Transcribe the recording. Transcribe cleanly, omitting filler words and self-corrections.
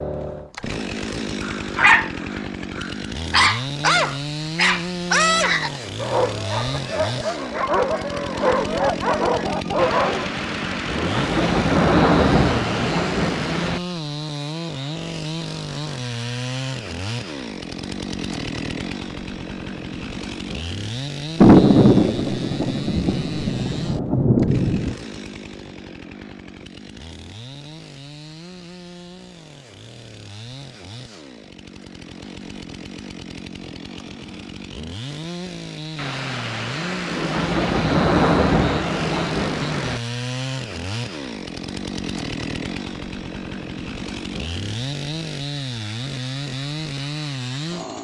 (no speech)